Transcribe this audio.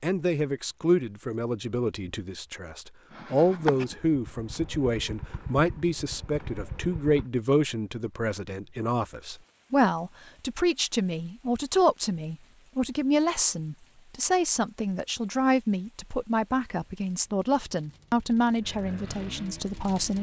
and they have excluded from eligibility to this trust all those who from situation might be suspected of too great devotion to the President in office. Well, to preach to me, or to talk to me, or to give me a lesson, to say something that shall drive me to put my back up against Lord Lufton, how to manage her invitations to the parsonage.